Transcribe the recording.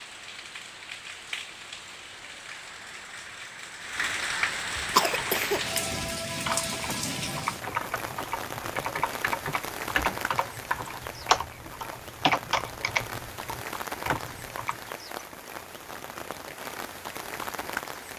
(no speech)